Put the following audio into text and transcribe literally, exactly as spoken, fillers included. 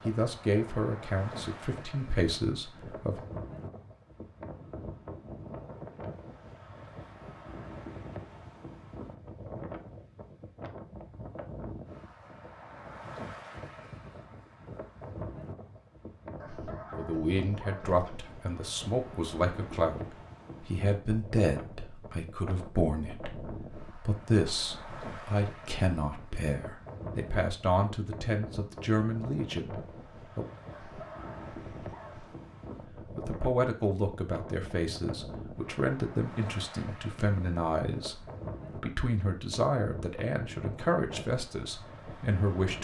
He thus gave her accounts at fifteen paces of for the wind had dropped and the smoke was like a cloud. He had been dead, I could have borne it, but this I cannot bear. They passed on to the tents of the German Legion, with a poetical look about their faces, which rendered them interesting to feminine eyes. Between her desire that Anne should encourage Festus and her wish to